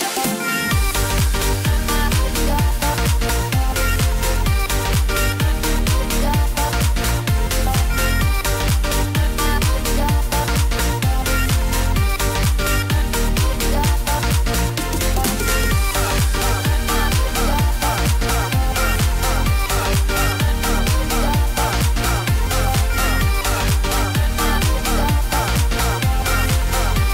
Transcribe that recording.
(no speech)